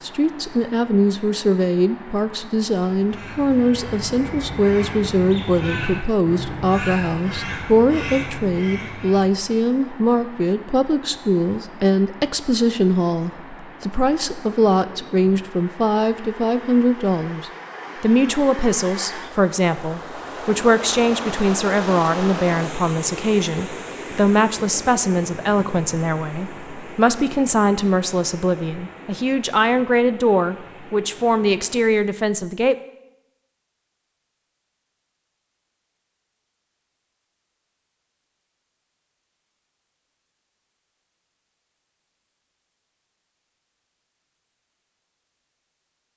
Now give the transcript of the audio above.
Streets and avenues were surveyed, parks designed, corners of central squares reserved for the proposed opera house, board of trade, lyceum, market, public schools, and exposition hall. The price of lots ranged from $5 to $500. The mutual epistles, for example, which were exchanged between Sir Everard and the Baron upon this occasion, though matchless specimens of eloquence in their way, must be consigned to merciless oblivion. A huge iron-grated door, which formed the exterior defense of the gate,